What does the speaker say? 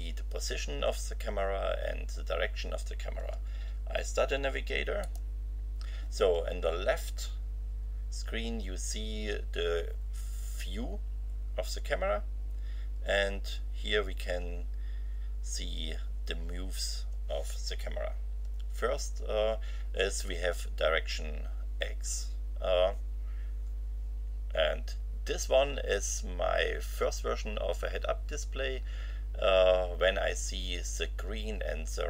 the position of the camera and the direction of the camera. I start a navigator. So in the left screen you see the view of the camera, and here we can see the moves of the camera. First is we have direction X, and this one is my first version of a head-up display. When I see the green and the